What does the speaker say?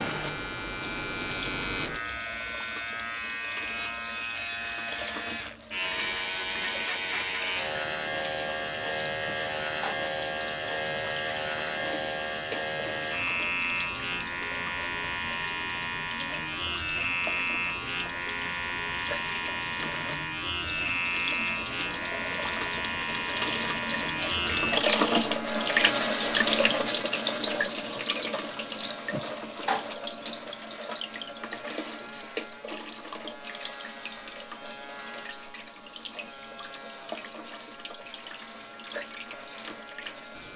(no speech)